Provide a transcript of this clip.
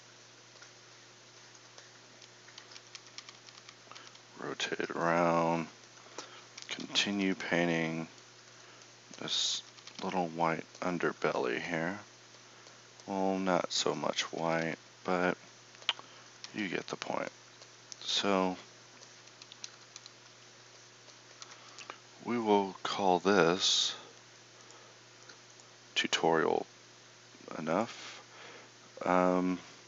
Rotate it around, continue painting this little white underbelly here. Well, not so much white, but you get the point. So we will call this tutorial enough.